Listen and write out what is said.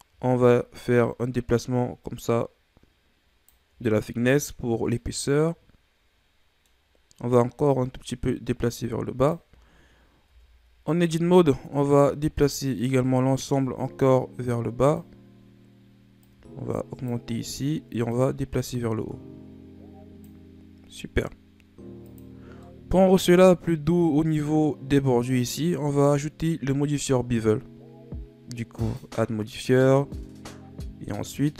On va faire un déplacement comme ça de la thickness pour l'épaisseur. On va encore un tout petit peu déplacer vers le bas. En Edit Mode, on va déplacer également l'ensemble encore vers le bas. On va augmenter ici et on va déplacer vers le haut. Super. Pour rendre cela plus doux au niveau des bordures ici, on va ajouter le modifier Bevel. Du coup, Add Modifier. Et ensuite,